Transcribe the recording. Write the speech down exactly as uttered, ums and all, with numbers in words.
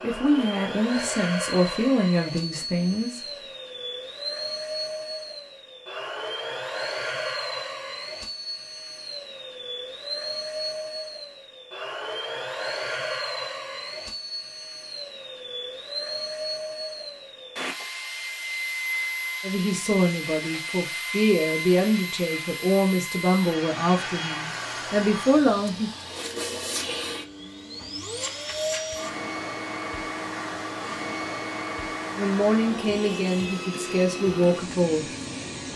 If we had any sense or feeling of these things, whether he saw anybody, for fear the Undertaker or Mister Bumble were after him, and before long he When morning came again, he could scarcely walk at all.